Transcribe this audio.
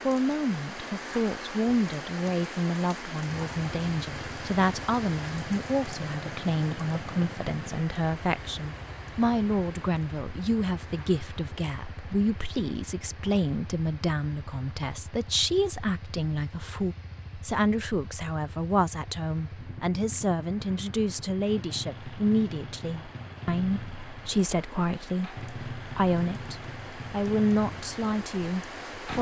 For a moment her thoughts wandered away from the loved one who was in danger to that other man who also had a claim on her confidence and her affection. "My Lord Grenville, you have the gift of gab. Will you please explain to Madame la Comtesse that she is acting like a fool?" Sir Andrew Ffoulkes, however, was at home, and his servant introduced her ladyship immediately. "Fine," she said quietly. "I own it. I will not lie to you.